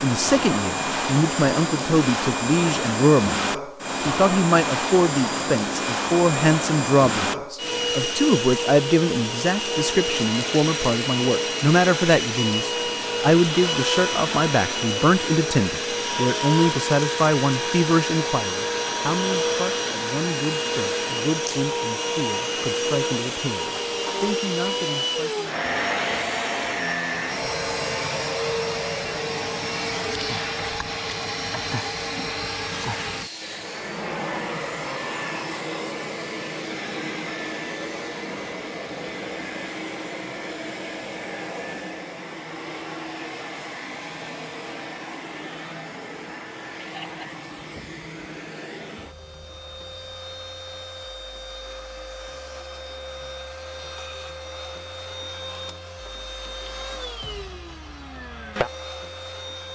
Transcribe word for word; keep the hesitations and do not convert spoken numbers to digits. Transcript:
In the second year, in which my Uncle Toby took Liege and Ruremont, he thought he might afford the expense of four handsome drawbridges, of two of which I have given an exact description in the former part of my work. No matter for that, Eugenius. I would give the shirt off my back to be burnt into tinder, were it only to satisfy one feverish inquiry, how many sparks of one good shirt, a good flint and steel, could strike into a tail. Think you not that in striking...